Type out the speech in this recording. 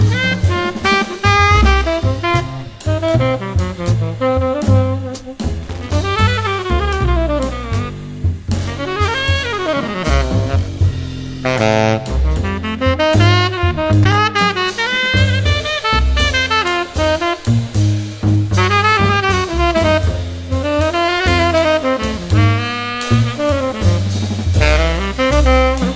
(no speech)